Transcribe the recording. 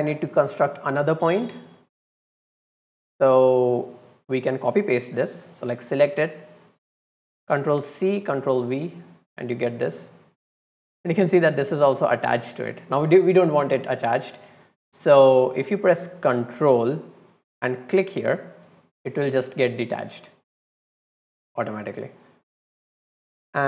I need to construct another point. So we can copy paste this. So like select it, Control C, Control V, and you get this. And you can see that this is also attached to it. Now we don't want it attached. So if you press Control and click here, it will just get detached automatically.